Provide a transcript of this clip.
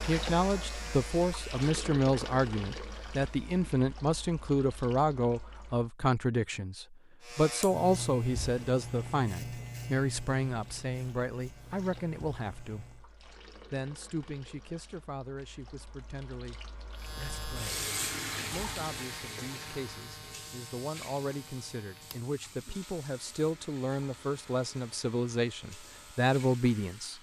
He acknowledged the force of Mr. Mill's argument that the infinite must include a farrago of contradictions. But so also, he said, does the finite. Mary sprang up, saying brightly, "I reckon it will have to." Then, stooping, she kissed her father as she whispered tenderly, "Rest well." Most obvious of these cases is the one already considered, in which the people have still to learn the first lesson of civilization, that of obedience.